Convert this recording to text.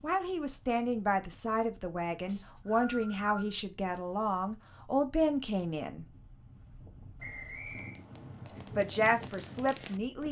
While he was standing by the side of the wagon, wondering how he should get along, old Ben came in. But Jasper slipped neatly